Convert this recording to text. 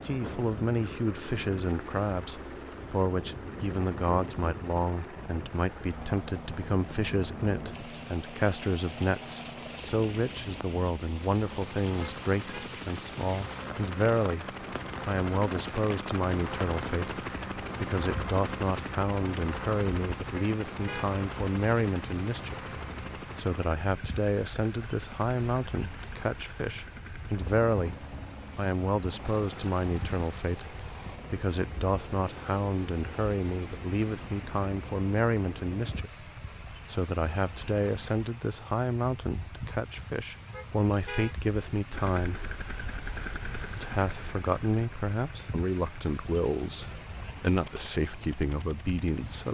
sea full of many-hued fishes and crabs, for which even the gods might long, and might be tempted to become fishers in it, and casters of nets, so rich is the world in wonderful things great and small. And verily, I am well disposed to mine eternal fate, because it doth not hound and hurry me, but leaveth me time for merriment and mischief, so that I have today ascended this high mountain to catch fish. And verily, I am well disposed to mine eternal fate, because it doth not hound and hurry me, but leaveth me time for merriment and mischief, so that I have today ascended this high mountain to catch fish. For my fate giveth me time. It hath forgotten me, perhaps? Reluctant wills, and not the safekeeping of obedience